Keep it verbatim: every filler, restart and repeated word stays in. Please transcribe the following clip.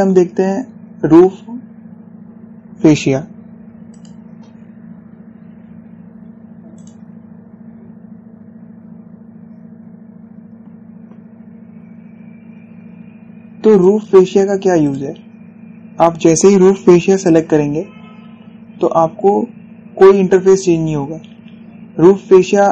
हम देखते हैं रूफ फेशिया। तो रूफ फेशिया का क्या यूज है? आप जैसे ही रूफ फेशिया सेलेक्ट करेंगे तो आपको कोई इंटरफेस चेंज नहीं होगा। Roof fascia